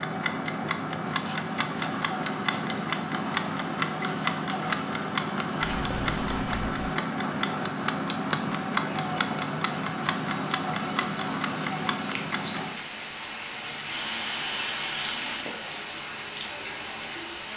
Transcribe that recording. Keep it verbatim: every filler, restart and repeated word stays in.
(no speech)